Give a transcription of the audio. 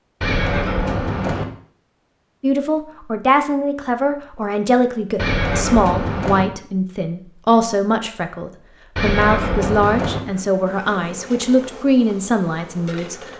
Beautiful, or dazzlingly clever, or angelically good. Small, white, and thin, also much freckled. Her mouth was large, and so were her eyes, which looked green in some lights and moods,